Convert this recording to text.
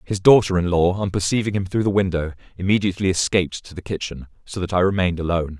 His daughter-in-law, on perceiving him through the window, immediately escaped to the kitchen, so that I remained alone.